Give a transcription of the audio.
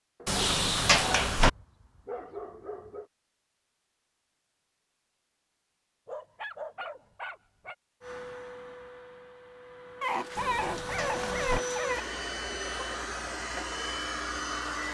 (no speech)